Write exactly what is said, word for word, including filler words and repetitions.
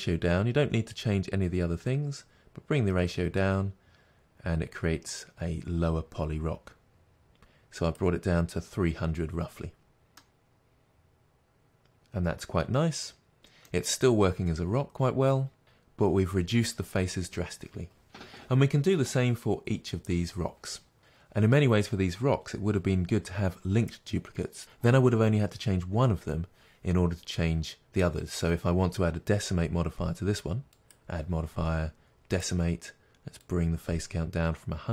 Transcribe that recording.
ratio down. You don't need to change any of the other things, but bring the ratio down and it creates a lower poly rock. So I've brought it down to three hundred roughly. And that's quite nice. It's still working as a rock quite well, but we've reduced the faces drastically. And we can do the same for each of these rocks. And in many ways for these rocks, it would have been good to have linked duplicates. Then I would have only had to change one of them in order to change the others. So if I want to add a decimate modifier to this one, add modifier, decimate, let's bring the face count down from one hundred